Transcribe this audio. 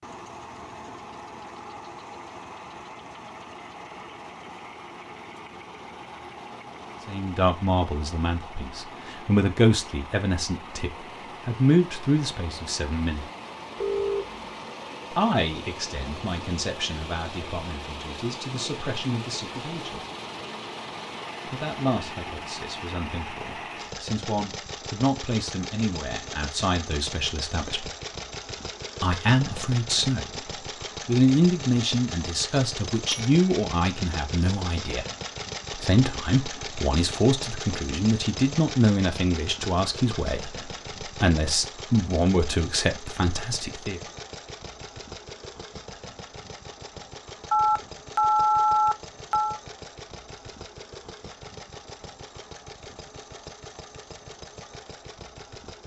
Same dark marble as the mantelpiece, and with a ghostly, evanescent tick, had moved through the space of 7 minutes. I extend my conception of our departmental duties to the suppression of the secret agent. But that last hypothesis was unthinkable, since one could not place them anywhere outside those special establishments. I am afraid so, with an indignation and disgust of which you or I can have no idea. At the same time, one is forced to the conclusion that he did not know enough English to ask his way, unless one were to accept the fantastic theory.